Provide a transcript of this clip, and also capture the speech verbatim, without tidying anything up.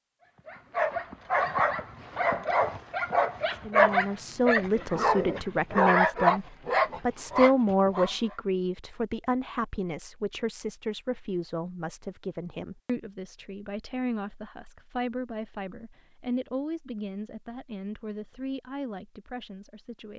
Tim and Nan are so little suited to recommend them. But still more was she grieved for the unhappiness which her sister's refusal must have given him. Root of this tree by tearing off the husk, fiber by fiber, and it always begins at that end where the three eye-like depressions are situated.